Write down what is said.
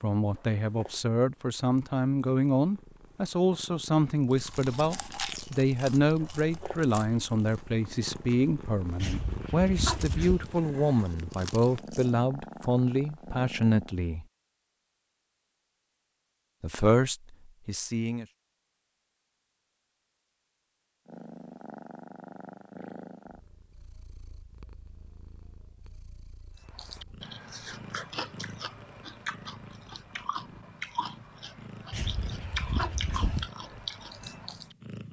from what they have observed for some time going on, as also something whispered about they had no great reliance on their places being permanent. Where is the beautiful woman by both beloved fondly, passionately? The first is seeing